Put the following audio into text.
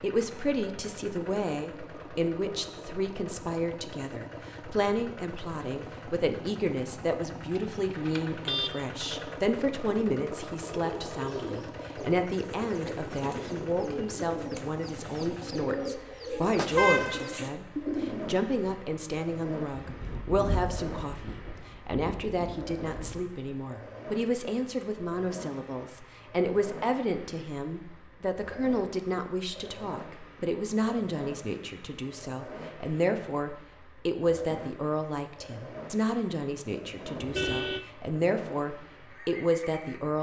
It was pretty to see the way in which the three conspired together, planning and plotting with an eagerness that was beautifully green and fresh. Then for 20 minutes he slept soundly, and at the end of that he woke himself with one of his own snorts. "By George," he said, jumping up and standing on the rug, "we'll have some coffee." And after that he did not sleep any more. But he was answered with monosyllables, and it was evident to him that the Colonel did not wish to talk. But it was not in Johnny's nature to do so, and therefore it was that the Earl liked him. It's not in Johnny's nature to do so, and therefore it was that the Earl